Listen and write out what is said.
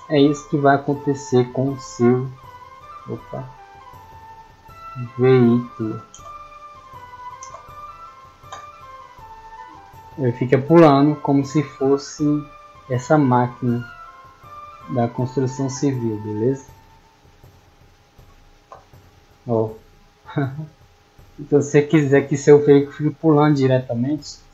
É isso que vai acontecer com o seu veículo. Ele fica pulando como se fosse essa máquina da construção civil, beleza? Ó. Então, se você quiser que seu veículo fique pulando diretamente,